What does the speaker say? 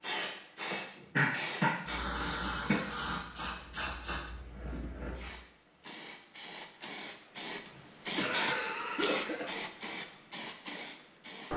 (no speech)